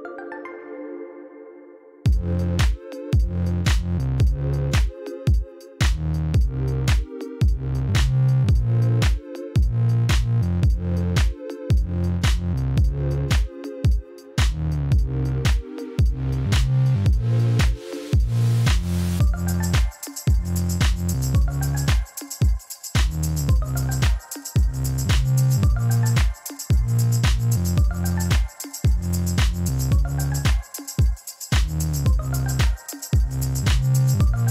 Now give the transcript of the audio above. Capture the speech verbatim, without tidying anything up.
(no speech)